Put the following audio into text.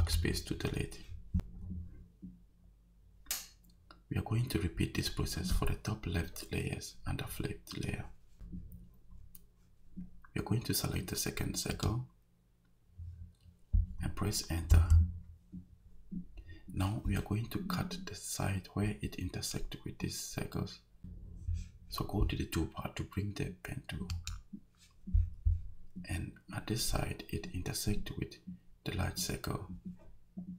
backspace to delete. We are going to repeat this process for the top left layers and the flipped layer. We are going to select the second circle and press enter. Now we are going to cut the side where it intersects with these circles. So go to the toolbar to bring the pen tool. And at this side, it intersects with the large circle.